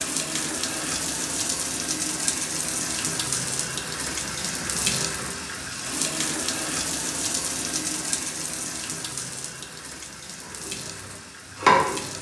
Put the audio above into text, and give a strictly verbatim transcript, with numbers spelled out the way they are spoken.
(no speech)